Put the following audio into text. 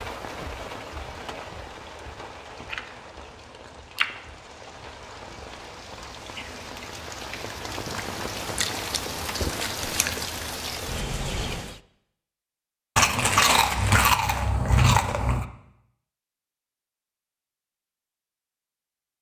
(no speech)